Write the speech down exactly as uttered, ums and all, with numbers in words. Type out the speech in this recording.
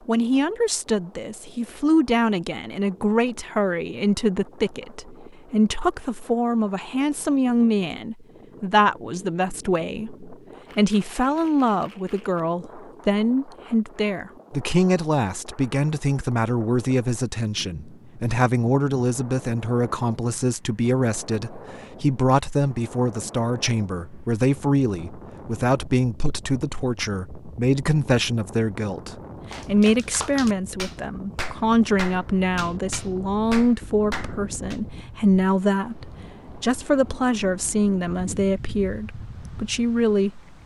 When he understood this, he flew down again in a great hurry into the thicket, and took the form of a handsome young man. That was the best way. And he fell in love with the girl then and there. The king at last began to think the matter worthy of his attention, and having ordered Elizabeth and her accomplices to be arrested, he brought them before the Star Chamber, where they freely, without being put to the torture, made confession of their guilt. And made experiments with them, conjuring up now this longed-for person, and now that, just for the pleasure of seeing them as they appeared. But she really